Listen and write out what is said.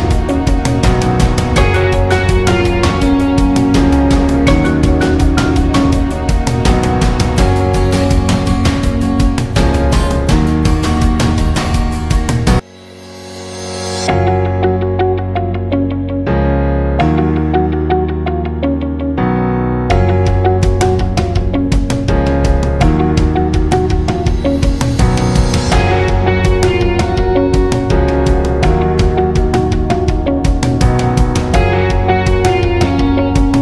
(no speech)